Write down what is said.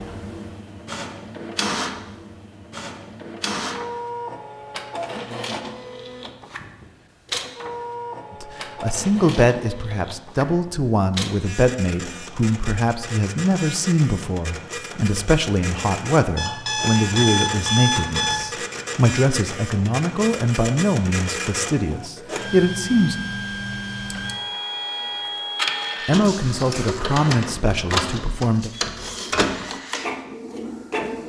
A single bet is perhaps double to one with a betmate whom perhaps he has never seen before, and especially in hot weather, when the rule is nakedness. My dress is economical and by no means fastidious, yet it seems... Emo consulted a prominent specialist who performed